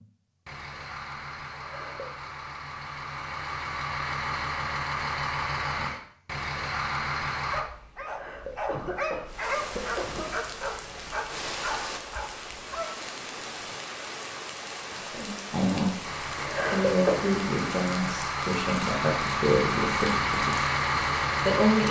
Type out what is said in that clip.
I know. There are 2 constitutions that are prepared with safety. The only